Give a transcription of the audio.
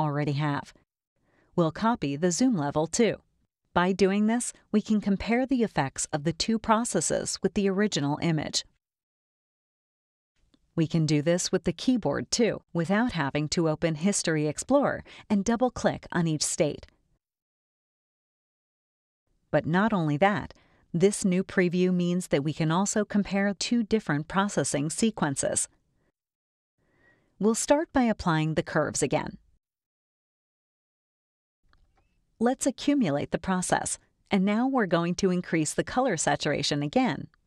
already have. We'll copy the zoom level too. By doing this, we can compare the effects of the two processes with the original image. We can do this with the keyboard too, without having to open History Explorer and double-click on each state. But not only that, this new preview means that we can also compare two different processing sequences. We'll start by applying the curves again. Let's accumulate the process, and now we're going to increase the color saturation again